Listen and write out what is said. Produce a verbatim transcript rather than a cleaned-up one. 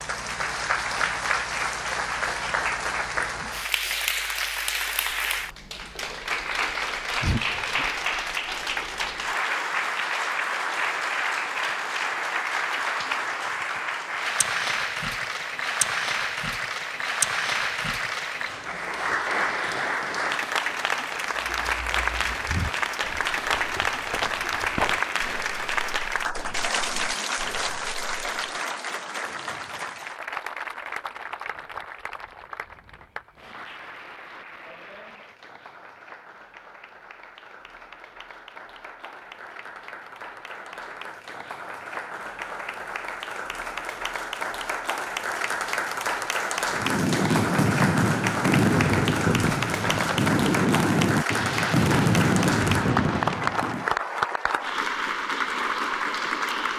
(no speech)